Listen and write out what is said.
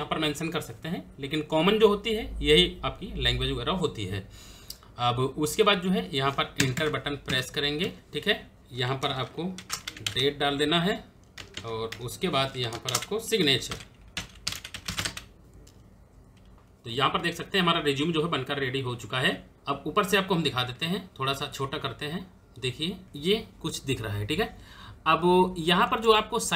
यहाँ पर मेंशन कर सकते हैं, लेकिन कॉमन जो होती है यही आपकी लैंग्वेज वगैरह होती है। अब उसके बाद जो है यहाँ पर इंटर बटन प्रेस करेंगे, ठीक है। यहाँ पर आपको डेट डाल देना है और उसके बाद यहाँ पर आपको सिग्नेचर। तो यहाँ पर देख सकते हैं हमारा रिज्यूम जो है बनकर रेडी हो चुका है। अब ऊपर से आपको हम दिखा देते हैं, थोड़ा सा छोटा करते हैं, देखिए ये कुछ दिख रहा है, ठीक है। अब यहाँ पर जो आपको